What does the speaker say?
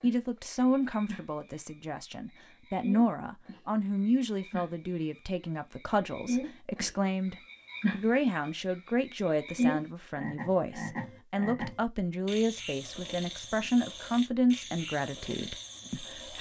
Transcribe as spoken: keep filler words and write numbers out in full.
Edith looked so uncomfortable at this suggestion that Nora, on whom usually fell the duty of taking up the cudgels, exclaimed. The greyhound showed great joy at the sound of a friendly voice, and looked up in Julia's face with an expression of confidence and gratitude.